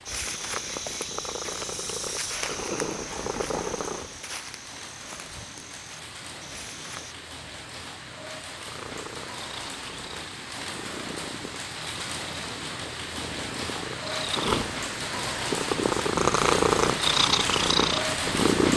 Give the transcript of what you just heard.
(no speech)